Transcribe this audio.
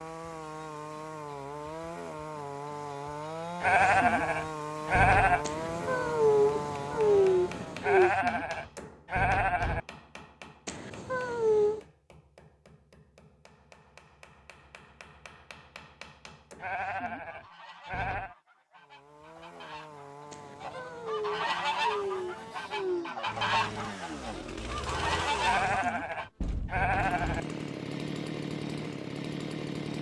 (no speech)